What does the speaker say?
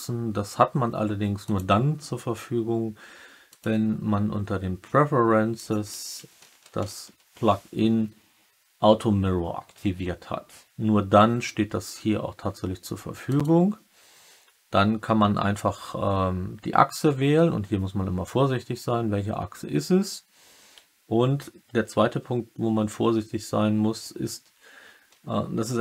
Das hat man allerdings nur dann zur Verfügung, wenn man unter den Preferences das Plugin Auto Mirror aktiviert hat. Nur dann steht das hier auch tatsächlich zur Verfügung. Dann kann man einfach die Achse wählen und hier muss man immer vorsichtig sein, welche Achse ist es. Und der zweite Punkt, wo man vorsichtig sein muss, ist, das ist